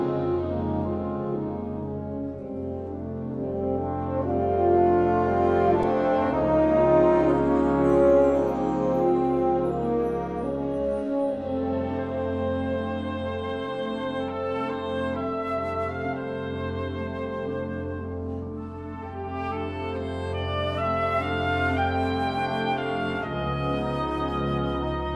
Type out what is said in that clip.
(no speech)